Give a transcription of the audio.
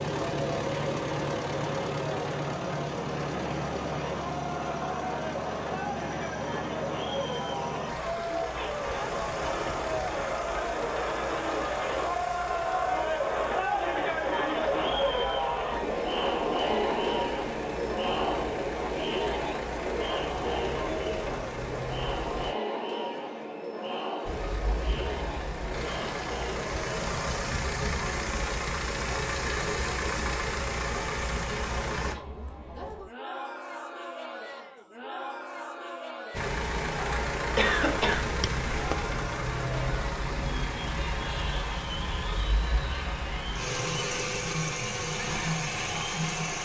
(no speech)